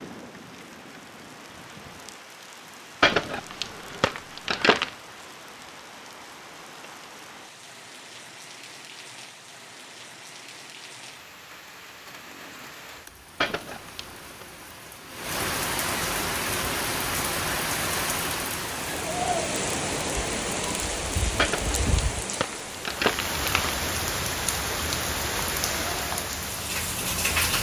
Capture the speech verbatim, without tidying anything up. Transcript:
(no speech)